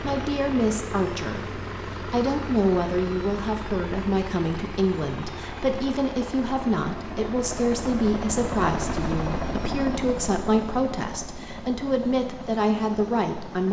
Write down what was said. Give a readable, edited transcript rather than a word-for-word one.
My dear Miss Archer, I don't know whether you will have heard of my coming to England, but even if you have not, it will scarcely be a surprise to you appear to accept my protest and to admit that I had the right on